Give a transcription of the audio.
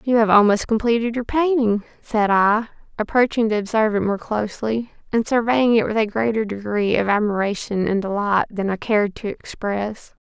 "You have almost completed your painting," said I, approaching to observe it more closely, and surveying it with a greater degree of admiration and delight than I cared to express.